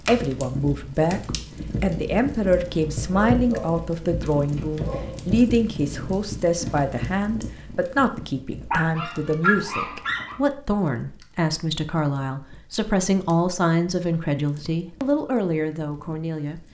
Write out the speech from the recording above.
Everyone moved back, and the emperor came smiling out of the drawing room, leading his hostess by the hand, but not keeping time to the music. "What thorn?" asked Mr. Carlyle, suppressing all signs of incredulity. "A little earlier, though, Cornelia.